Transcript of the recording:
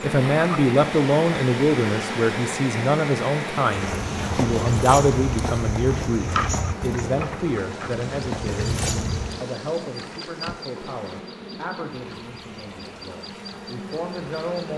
If a man be left alone in the wilderness where he sees none of his own kind, he will undoubtedly become a mere brute. It is then clear that an educator, by the help of a supernatural power, abrogated the information flow, reformed the general